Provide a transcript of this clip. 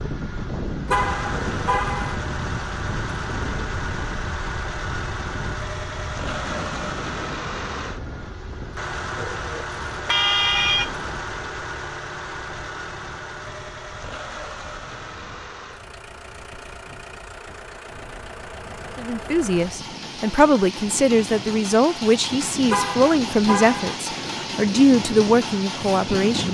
An enthusiast, and probably considers that the result which he sees flowing from his efforts are due to the working of cooperation.